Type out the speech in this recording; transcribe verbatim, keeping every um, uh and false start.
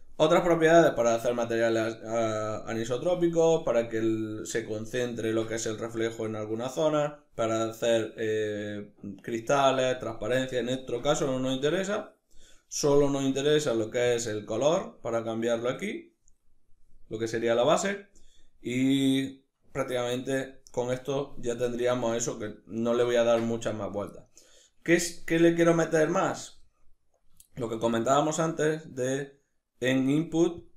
Otras propiedades para hacer materiales anisotrópicos, para que el, se concentre lo que es el reflejo en alguna zona, para hacer eh, cristales, transparencia. En nuestro caso no nos interesa, solo nos interesa lo que es el color, para cambiarlo aquí, lo que sería la base, y prácticamente con esto ya tendríamos eso, que no le voy a dar muchas más vueltas. ¿Qué, es, qué le quiero meter más? Lo que comentábamos antes de en input